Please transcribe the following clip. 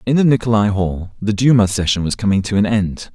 In the Nikolai Hall, the Duma session was coming to an end.